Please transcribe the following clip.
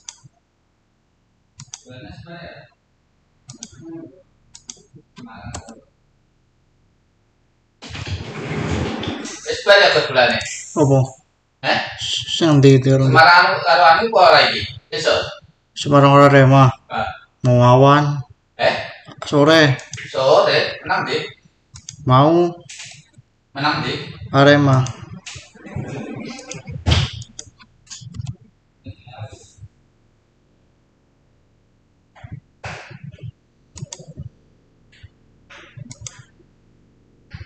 Banyak ke bulan ini? Apa? Yang di Semarang karo anu apa ora iki? Besok. Semarang ora remah. Mau awan. Sore. Sore menang di. Mau menang di. Arema.